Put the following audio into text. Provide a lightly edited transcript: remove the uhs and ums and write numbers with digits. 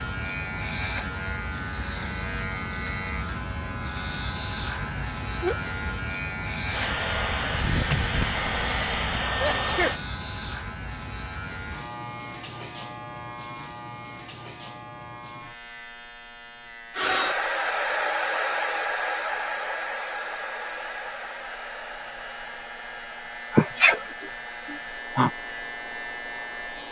(no speech)